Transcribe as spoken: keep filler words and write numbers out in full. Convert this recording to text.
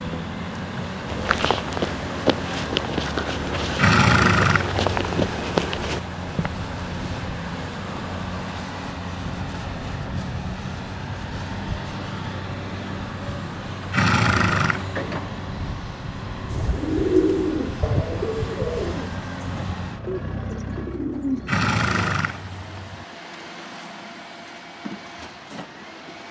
(no speech)